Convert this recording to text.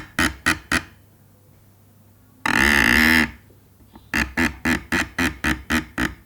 (no speech)